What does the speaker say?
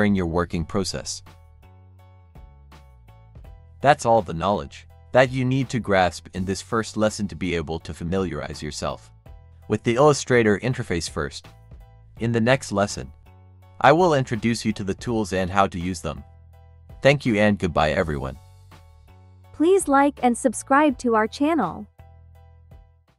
during your working process. That's all the knowledge that you need to grasp in this first lesson to be able to familiarize yourself with the Illustrator interface first. In the next lesson, I will introduce you to the tools and how to use them. Thank you and goodbye everyone. Please like and subscribe to our channel.